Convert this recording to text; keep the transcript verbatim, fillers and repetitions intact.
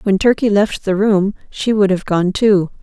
When Turkey left the room, she would have gone too.